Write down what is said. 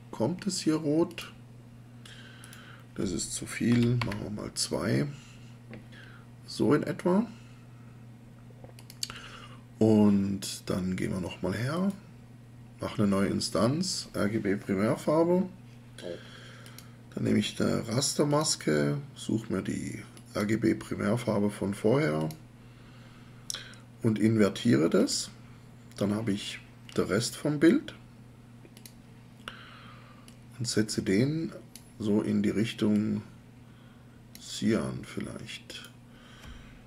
Kommt es hier rot? Das ist zu viel. Machen wir mal 2. So in etwa. Und dann gehen wir nochmal her. Machen eine neue Instanz. RGB Primärfarbe. Dann nehme ich eine Rastermaske. Suche mir die RGB Primärfarbe von vorher. Und invertiere das. Dann habe ich den Rest vom Bild. Und setze den so in die Richtung Cyan vielleicht.